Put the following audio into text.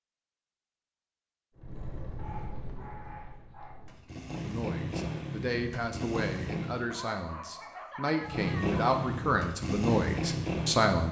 Noise. The day passed away in utter silence. Night came without recurrence of the noise. Silence.